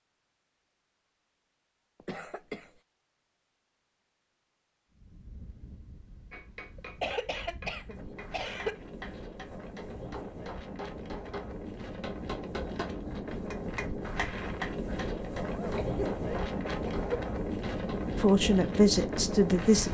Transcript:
Fortunate visits to the